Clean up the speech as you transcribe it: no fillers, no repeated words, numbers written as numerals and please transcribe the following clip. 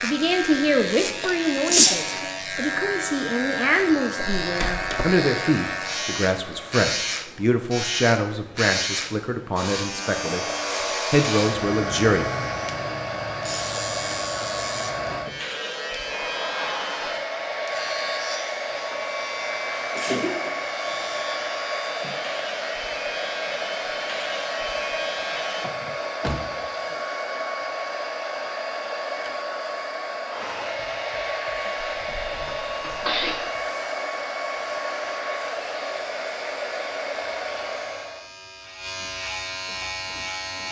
He began to hear whispering noises, but he couldn't see any animals anywhere. Under their feet, the grass was fresh. Beautiful shadows of branches flickered upon it and speckled it. Hedgerows were luxuriant.